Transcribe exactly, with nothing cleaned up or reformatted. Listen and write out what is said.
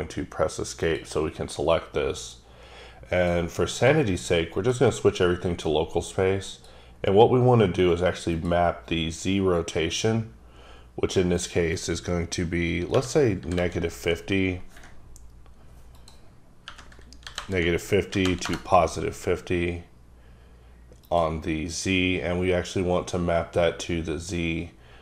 to press escape so we can select this. And for sanity's sake, we're just going to switch everything to local space. And what we want to do is actually map the Z rotation, which in this case is going to be, let's say, negative fifty, negative fifty to positive fifty on the Z. And we actually want to map that to the Z